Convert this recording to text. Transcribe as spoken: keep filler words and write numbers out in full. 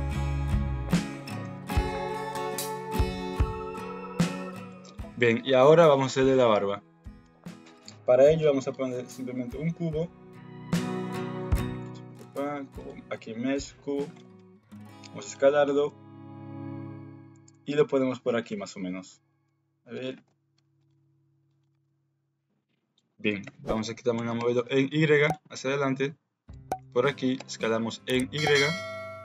Bien, y ahora vamos a hacerle la barba. Para ello vamos a poner simplemente un cubo. Aquí mesh, cubo. Vamos a escalarlo. Y lo ponemos por aquí más o menos. A ver. Bien, vamos aquí también a moverlo en Y hacia adelante. Por aquí escalamos en Y.